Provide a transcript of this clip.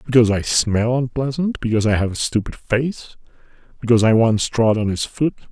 Because I smell unpleasant? Because I have a stupid face? Because I once trod on his foot?